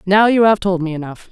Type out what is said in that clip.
Now you have told me enough.